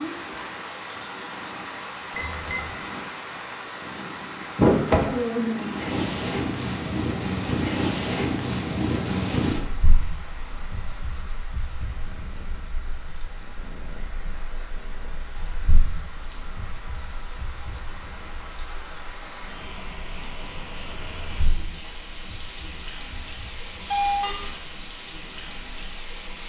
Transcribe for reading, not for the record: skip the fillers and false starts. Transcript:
(no speech)